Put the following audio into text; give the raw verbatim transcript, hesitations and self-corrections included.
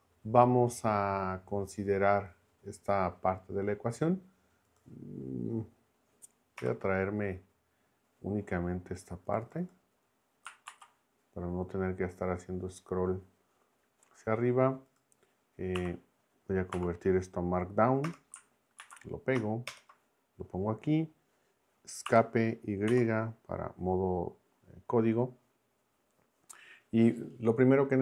Vamos a considerar esta parte de la ecuación. Voy a traerme únicamente esta parte para no tener que estar haciendo scroll hacia arriba. Eh, voy a convertir esto a Markdown. Lo pego, lo pongo aquí. Escape Y para modo eh, código. Y lo primero que